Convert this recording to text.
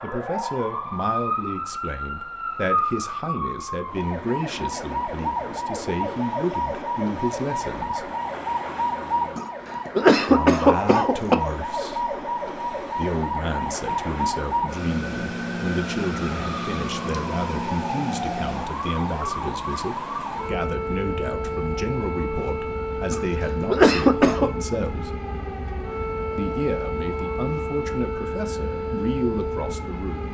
The professor mildly explained that His Highness had been graciously pleased to say he wouldn't do his lessons. Bad dwarfs, the old man said to himself dreamily when the children had finished their rather confused account of the ambassador's visit, gathered no doubt from general report, as they had not seen it themselves. The ear made the unfortunate professor reel across the room.